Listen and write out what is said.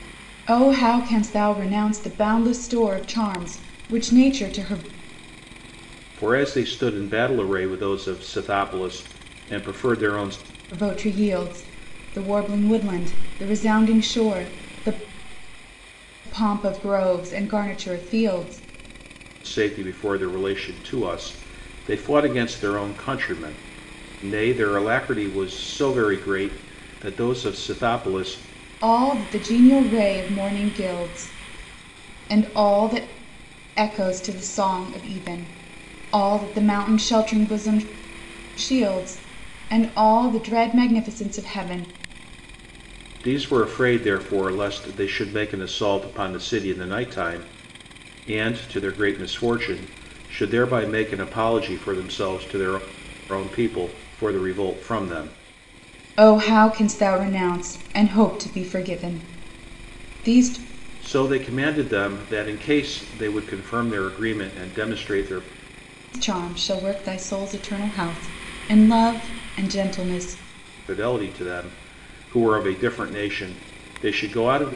Oh, how canst thou renounce the boundless store of charms which nature to her... For as they stood in battle array with those of Scythopolis, and preferred their own... Votry yields, the warbling woodland, the resounding shore, the pomp of groves and garniture of fields. Safety before their relation to us, they fought against their own countrymen. Nay, their alacrity was so very great that those of Scythopolis, all that the genial ray of morning gilds, and all that echoes to the song of even, all that the mountain sheltering bosom shields, and all the dread magnificence of heaven. These were afraid, therefore, lest they should make an assault upon the city in the night time, and, to their great misfortune, should thereby make an apology for themselves to their own people for the revolt from them. Oh, how canst thou renounce and hope to be forgiven? So they commanded them that in case they would confirm their agreement and demonstrate their charms shall work thy soul's eternal health, and love and gentleness, fidelity to them, who were of a different nation, they should go out of